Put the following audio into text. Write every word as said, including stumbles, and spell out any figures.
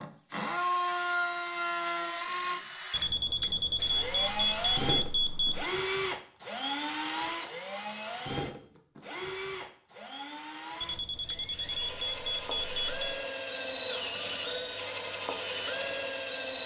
(no speech)